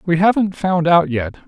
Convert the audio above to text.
We haven't found out yet